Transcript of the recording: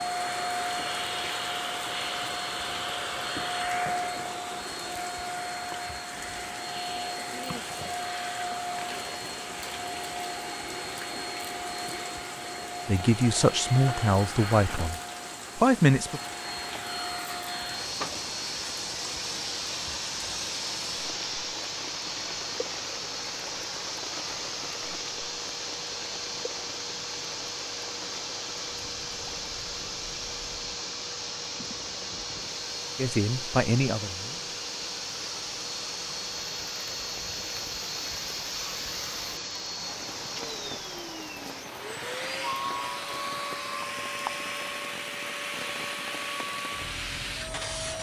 They give you such small towels to wipe on. 5 minutes before. Get in by any other way.